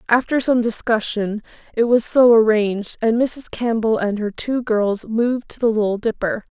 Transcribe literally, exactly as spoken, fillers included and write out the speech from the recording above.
After some discussion, it was so arranged, and Missus Campbell and her two girls moved to the Little Dipper.